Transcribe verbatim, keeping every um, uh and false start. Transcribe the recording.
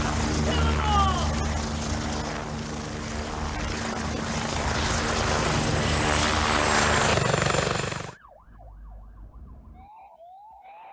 (no speech)